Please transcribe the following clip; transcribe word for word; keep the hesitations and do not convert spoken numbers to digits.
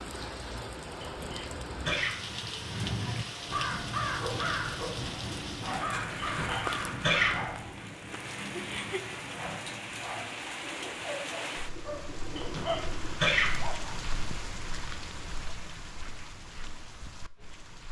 (no speech)